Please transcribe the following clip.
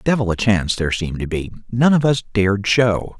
Devil a chance there seemed to be. None of us dared show.